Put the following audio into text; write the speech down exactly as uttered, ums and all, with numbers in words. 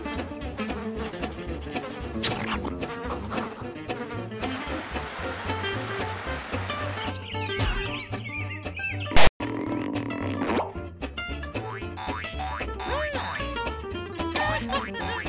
(no speech)